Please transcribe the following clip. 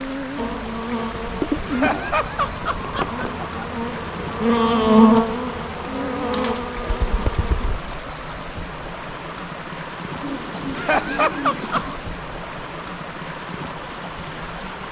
(no speech)